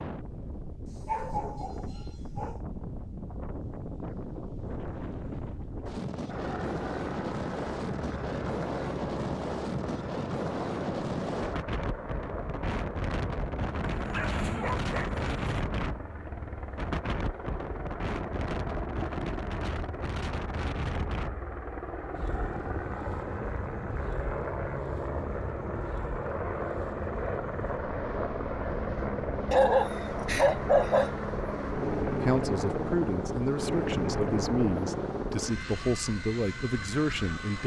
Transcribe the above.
Counsels of prudence and the restrictions of his means, to seek the wholesome delight of exertion and